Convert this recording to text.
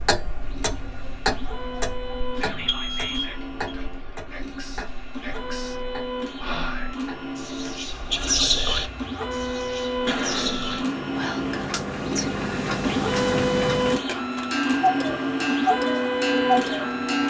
(no speech)